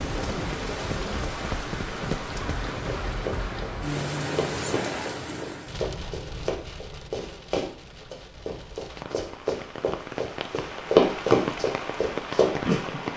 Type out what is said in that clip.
(no speech)